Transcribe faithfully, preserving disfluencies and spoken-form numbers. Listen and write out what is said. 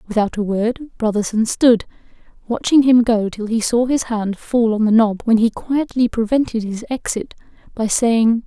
Without a word, Brotherson stood, watching him go till he saw his hand fall on the knob, when he quietly prevented his exit by saying,